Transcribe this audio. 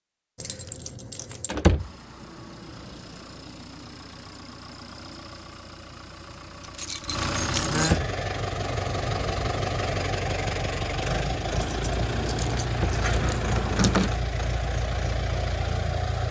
(no speech)